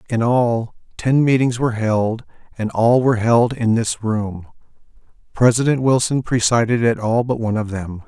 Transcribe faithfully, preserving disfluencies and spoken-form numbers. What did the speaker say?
In all, ten meetings were held, and all were held in this room. President Wilson presided at all but one of them.